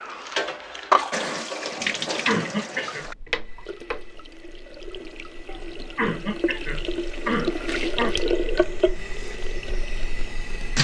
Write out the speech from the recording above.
(no speech)